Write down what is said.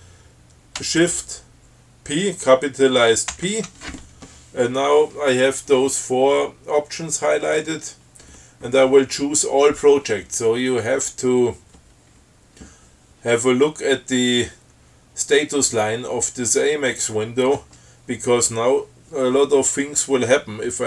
Shift P, capitalized P, and now I have those 4 options highlighted, and I will choose all projects. So you have to have a look at the status line of this Emacs window, because now a lot of things will happen if I